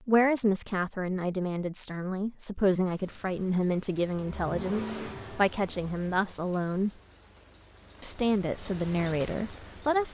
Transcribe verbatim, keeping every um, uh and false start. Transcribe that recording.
"Where is Miss Catherine?" I demanded sternly, supposing I could frighten him into giving intelligence by catching him thus alone. "Stand it," said the narrator. "Let us